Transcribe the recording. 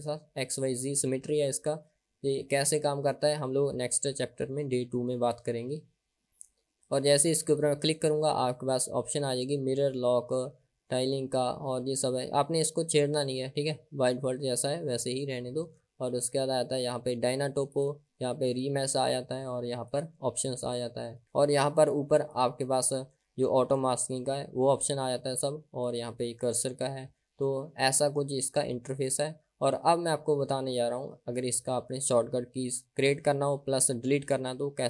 साथ XYZ symmetry है इसका, ये कैसे काम करता है हम लोग नेक्स्ट चैप्टर में डे 2 में बात करेंगे। और जैसे इसके ऊपर मैं क्लिक करूँगा आपके पास ऑप्शन आ जाएगी मिरर लॉक, टाइलिंग का और ये सब है। आपने इसको छेड़ना नहीं है, ठीक है, बाय डिफ़ॉल्ट जैसा है वैसे ही रहने दो। और उसके बाद आता है यहाँ पे डायनाटोपो, यहाँ पे रीमैश आ जाता है और यहाँ पर ऑप्शंस आ जाता है। और यहाँ पर ऊपर आपके पास जो ऑटो मास्किंग का है वो ऑप्शन आ जाता है सब, और यहाँ पे कर्सर का है। तो ऐसा कुछ इसका इंटरफेस है। और अब मैं आपको बताने जा रहा हूँ अगर इसका आपने शॉर्टकट कीज़ क्रिएट करना हो प्लस डिलीट करना हो तो कैसे